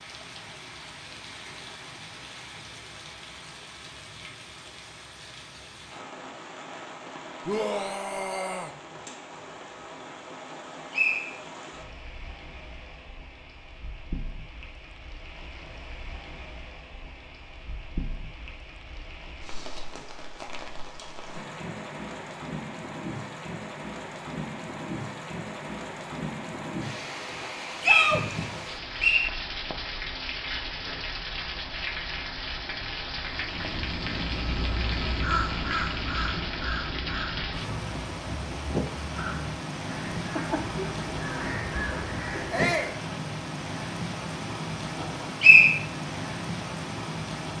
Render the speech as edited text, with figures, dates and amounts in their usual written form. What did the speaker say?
(no speech)